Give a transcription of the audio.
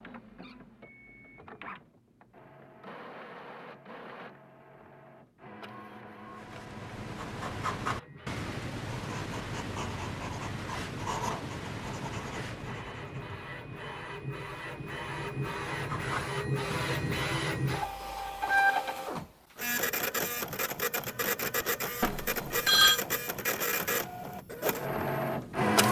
(no speech)